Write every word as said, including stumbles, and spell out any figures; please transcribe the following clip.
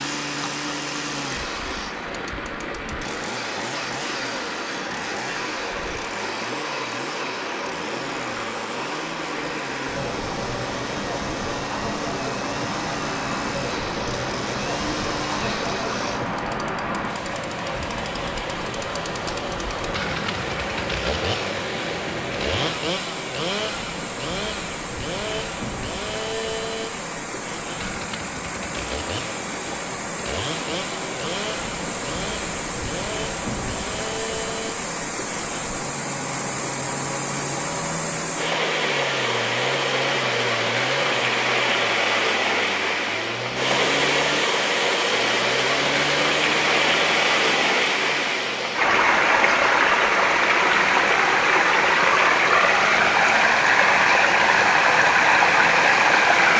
(no speech)